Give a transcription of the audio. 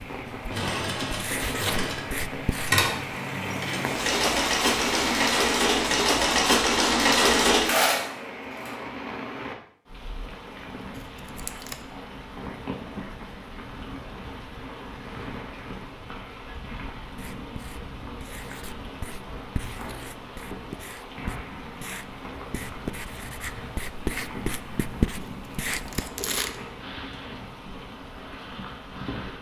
(no speech)